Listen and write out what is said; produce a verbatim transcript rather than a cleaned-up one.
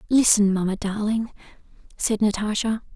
"Listen, Mama darling," said Natasha.